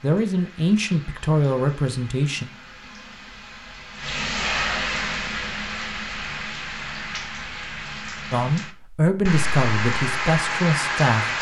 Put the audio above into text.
There is an ancient pictorial representation. John Urban discovered that his pastoral staff